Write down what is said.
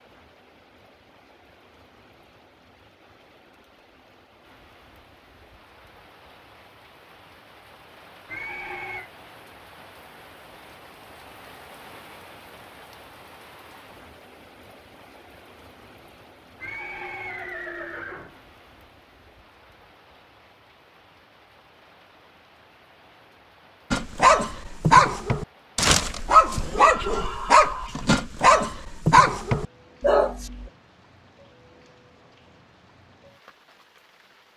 (no speech)